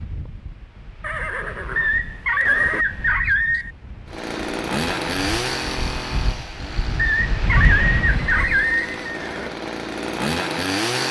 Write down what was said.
(no speech)